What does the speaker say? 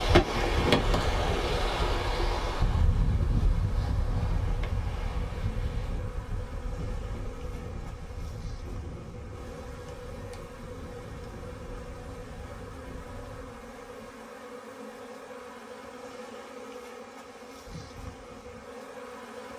(no speech)